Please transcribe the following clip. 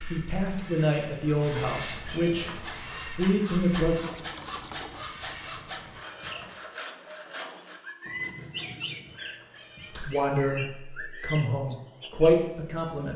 We passed the night at the old house, which, freed from the pleasant wanderer, come home, quite a compliment.